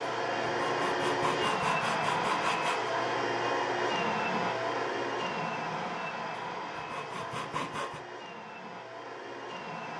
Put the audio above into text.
(no speech)